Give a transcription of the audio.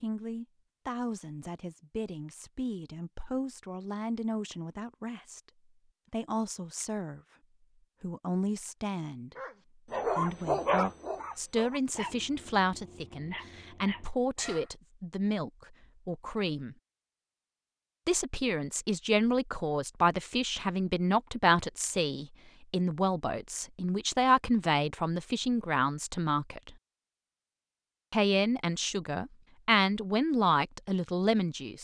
shockingly, thousands at his bidding speed and post or land in ocean without rest. They also serve, who only stand and wait. Stir in sufficient flour to thicken and pour to it the milk or cream. This appearance is generally caused by the fish having been knocked about at sea in the wellboats in which they are conveyed from the fishing grounds to market. Cayenne and sugar, and, when liked, a little lemon juice.